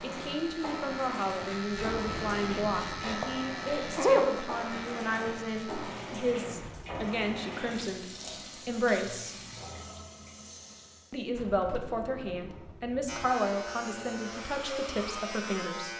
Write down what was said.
It came to me from Valhalla when you rode the flying block, and it sailed upon me when I was in his, again she crimsoned, embrace. Lady Isabel put forth her hand, and Miss Carlyle condescended to touch the tips of her fingers.